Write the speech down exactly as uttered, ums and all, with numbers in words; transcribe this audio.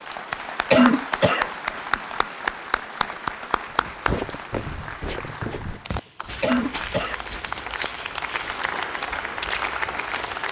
(no speech)